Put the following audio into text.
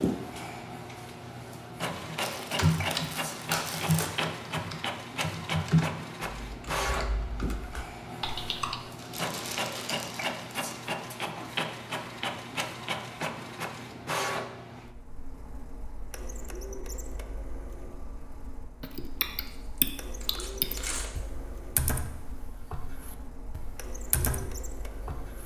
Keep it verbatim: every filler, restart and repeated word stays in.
(no speech)